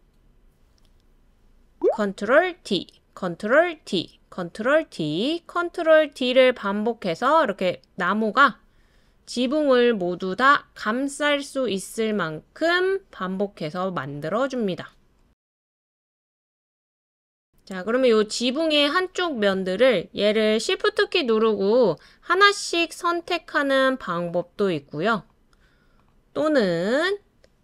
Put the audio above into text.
컨트롤 T, 컨트롤 T, 컨트롤 T, 컨트롤 T를 반복해서 이렇게 나무가 지붕을 모두 다 감쌀 수 있을 만큼 반복해서 만들어줍니다. 자, 그러면 이 지붕의 한쪽 면들을 얘를 Shift 키 누르고 하나씩 선택하는 방법도 있고요. 또는